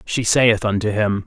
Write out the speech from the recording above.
She saith unto him,